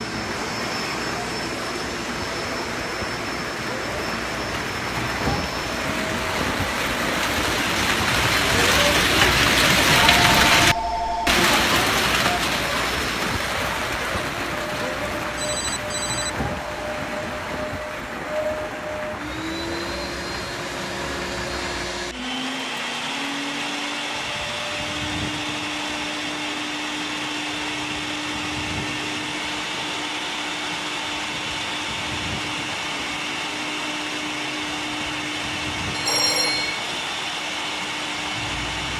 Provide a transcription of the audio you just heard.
(no speech)